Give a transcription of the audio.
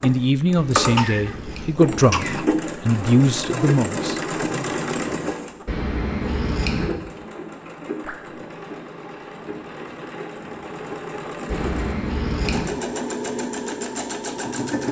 In the evening of the same day he got drunk and abused the monks.